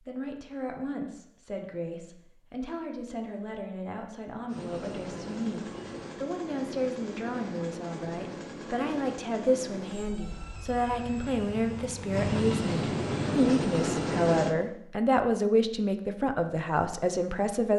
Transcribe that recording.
"Then write to her at once," said Grace, "and tell her to send her letter in an outside envelope addressed to me. The one downstairs in the drawing room is all right, but I like to have this one handy, so that I can play whenever the spirit moves me." Weakness, however, and that was a wish to make the front of the house as impressive as